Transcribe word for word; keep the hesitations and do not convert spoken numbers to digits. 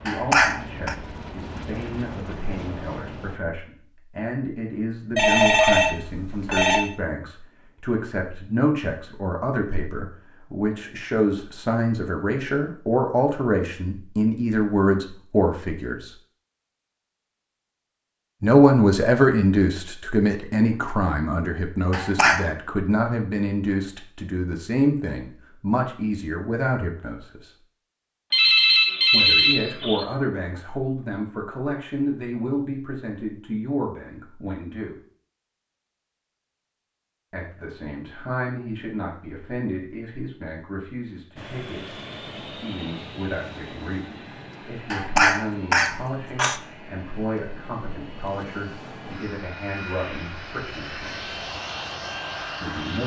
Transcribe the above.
The ultimate check is the bane of the paying teller profession, and it is the general practice in conservative banks to accept no checks or other paper which shows signs of erasure or alteration in either words or figures. No one was ever induced to commit any crime under hypnosis that could not have been induced to do the same thing much easier without hypnosis. Whether it or other banks hold them for collection, they will be presented to your bank when due. At the same time, he should not be offended if his bank refuses to take it, even without giving reason. If your piano needs polishing, employ a competent polisher and give it a hand rubbing friction test.